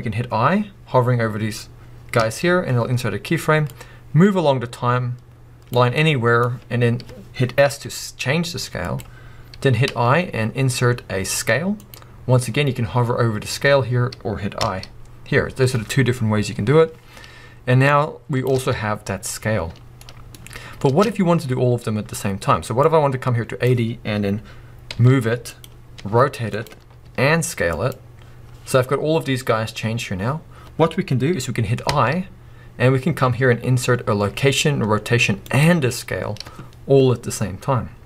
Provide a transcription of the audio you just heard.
We can hit I, hovering over these guys here, and it'll insert a keyframe, move along the timeline anywhere, and then hit S to change the scale. Then hit I and insert a scale. Once again, you can hover over the scale here or hit I here. Those are the two different ways you can do it. And now we also have that scale. But what if you want to do all of them at the same time? So what if I want to come here to 80 and then move it, rotate it, and scale it? So I've got all of these guys changed here now. What we can do is we can hit I, and we can come here and insert a location, a rotation, and a scale all at the same time.